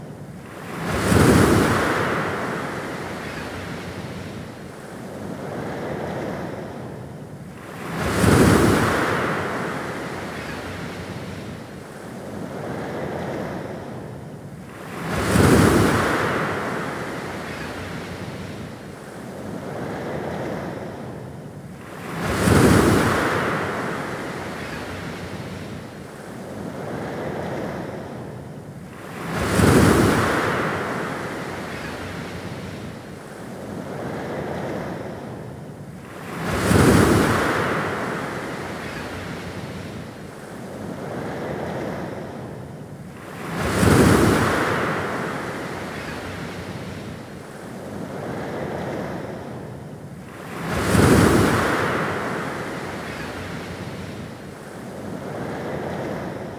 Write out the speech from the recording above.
(no speech)